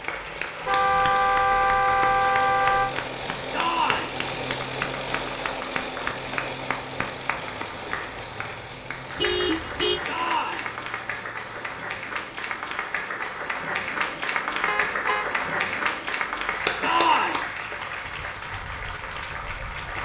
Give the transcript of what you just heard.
(no speech)